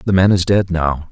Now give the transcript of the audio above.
The man is dead now.